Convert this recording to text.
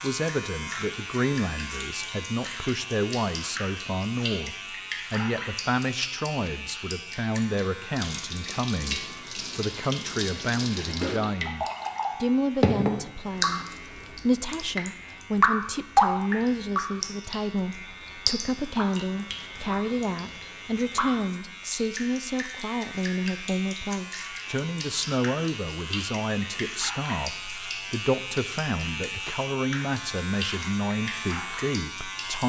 was evident that the Greenlanders had not pushed their way so far north, and yet the famished tribes would have found their account in coming, for the country abounded in game. Gimli began to play. Natasha went on tiptoe noiselessly to the table, took up a candle, carried it out, and returned, seating herself quietly in her former place. Turning the snow over with his iron-tipped scarf, the doctor found that the colouring matter measured 9 feet deep.